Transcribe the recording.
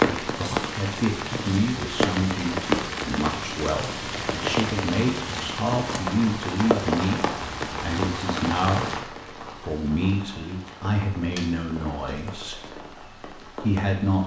Het gift niet something much well. She had made a soft mean to leave me, and it is now for me to leave. I had made no noise. He had not